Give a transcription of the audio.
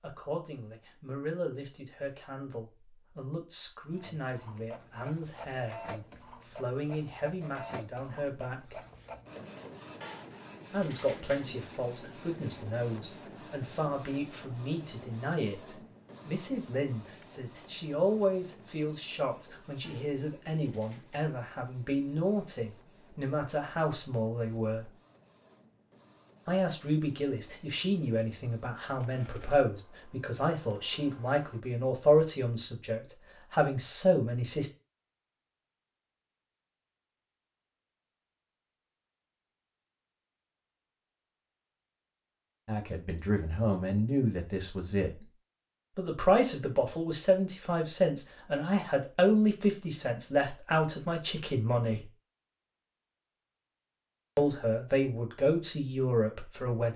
Accordingly, Marilla lifted her candle and looked scrutinizingly at Anne's hair, flowing in heavy masses down her back. Anne's got plenty of faults, goodness knows, and far be it from me to deny it. Mrs. Lynde says she always feels shocked when she hears of anyone ever having been naughty, no matter how small they were. I asked Ruby Gillis if she knew anything about how men proposed, because I thought she'd likely be an authority on the subject, having so many sisters. Jack had been driven home and knew that this was it. But the price of the bottle was 75 cents, and I had only 50 cents left out of my chicken money. I told her they would go to Europe for a wedding.